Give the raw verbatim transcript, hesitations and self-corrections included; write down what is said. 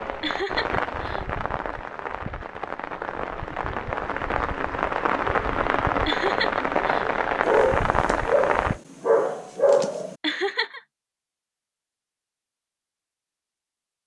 (no speech)